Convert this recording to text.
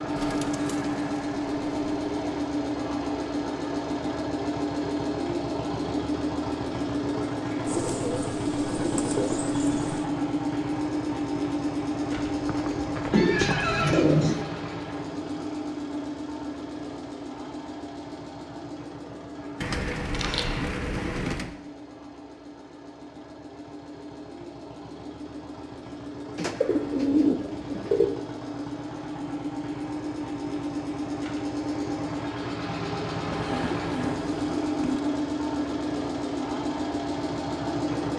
(no speech)